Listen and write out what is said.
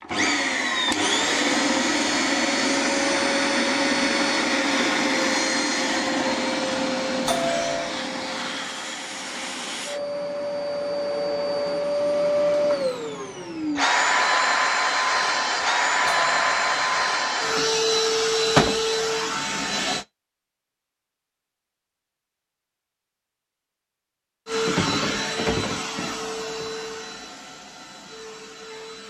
(no speech)